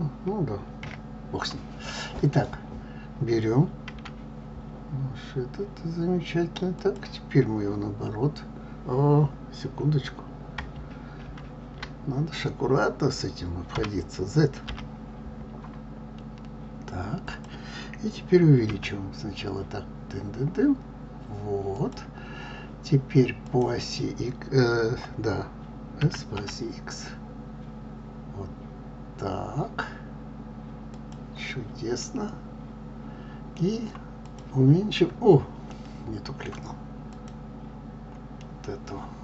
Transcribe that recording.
Ну да, бог с ним. Итак, берем. Это замечательно. Так, теперь мы его наоборот. О, секундочку. Надо же аккуратно с этим обходиться. Z. Так. И теперь увеличиваем. Сначала так. Дын-дын-дын. Вот. Теперь по оси X. Да. S по оси X. Вот так. Чудесно. И уменьшим. О! Не то кликнул. Вот это.